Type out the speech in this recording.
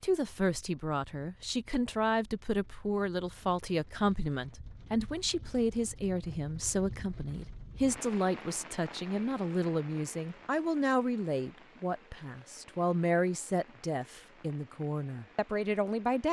To the first he brought her, she contrived to put a poor little faulty accompaniment, and when she played his air to him so accompanied, his delight was touching and not a little amusing. I will now relate what passed while Mary sat deaf in the corner, separated only by death.